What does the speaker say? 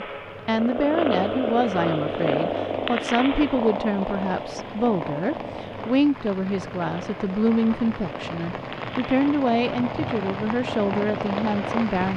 And the baronet, who was, I am afraid, what some people would term perhaps vulgar, winked over his glass at the blooming confectioner, who turned away and tittered over her shoulder at the handsome baronet.